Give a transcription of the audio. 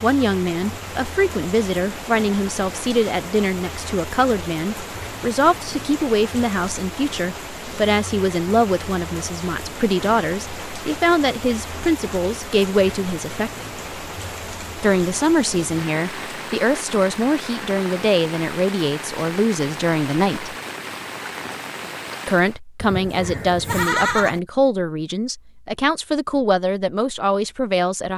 One young man, a frequent visitor, finding himself seated at dinner next to a colored man, resolved to keep away from the house in future, but as he was in love with one of Mrs. Mott's pretty daughters, he found that his principles gave way to his affection. During the summer season here, the Earth stores more heat during the day than it radiates or loses during the night. Current, coming as it does from the upper and colder regions, accounts for the cool weather that most always prevails at a